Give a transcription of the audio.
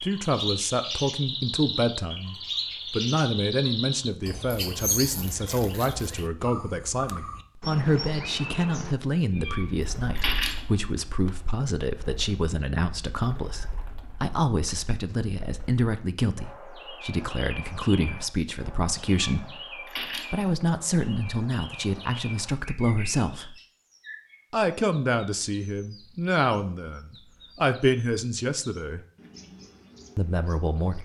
Two travellers sat talking until bedtime, but neither made any mention of the affair which had recently set all Wrychester agog with excitement. On her bed she cannot have lain the previous night, which was proof positive that she was an announced accomplice. I always suspected Lydia as indirectly guilty, she declared in concluding her speech for the prosecution, but I was not certain until now that she had actually struck the blow herself. I come down to see him, now and then. I've been here since yesterday. The memorable morning.